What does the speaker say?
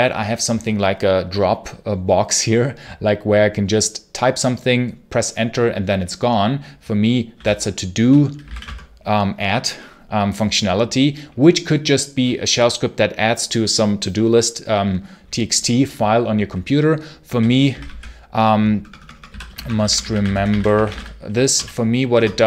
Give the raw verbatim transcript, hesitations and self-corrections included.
I have something like a drop a box here, like where I can just type something, press enter, and then it's gone. For me, that's a to-do um, add um, functionality, which could just be a shell script that adds to some to-do list um, T X T file on your computer. For me, um, must remember this. For me, what it